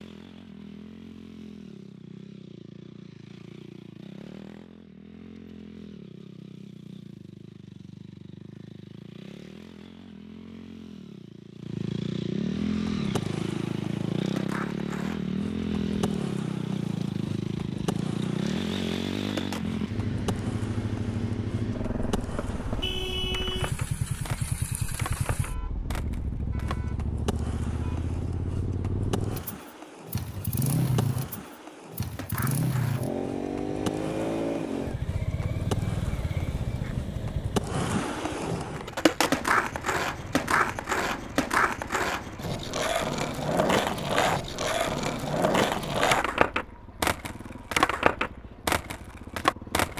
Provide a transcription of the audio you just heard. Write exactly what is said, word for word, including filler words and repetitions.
(no speech)